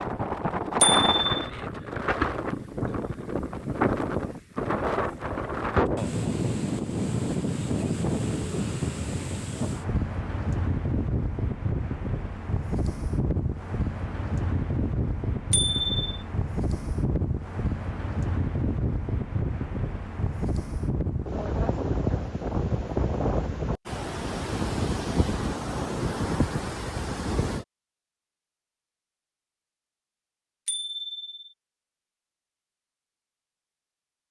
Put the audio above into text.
(no speech)